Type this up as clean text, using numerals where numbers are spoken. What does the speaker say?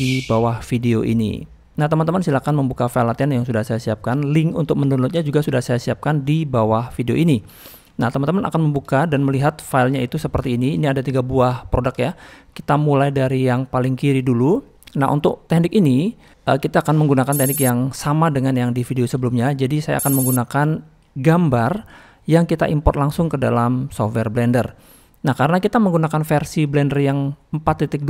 di bawah video ini. Nah teman-teman silahkan membuka file latihan yang sudah saya siapkan. Link untuk mendownloadnya juga sudah saya siapkan di bawah video ini. Nah teman-teman akan membuka dan melihat filenya itu seperti ini. Ini ada 3 buah produk ya. Kita mulai dari yang paling kiri dulu. Nah untuk teknik ini kita akan menggunakan teknik yang sama dengan yang di video sebelumnya. Jadi saya akan menggunakan gambar yang kita import langsung ke dalam software Blender. Nah karena kita menggunakan versi Blender yang 4.2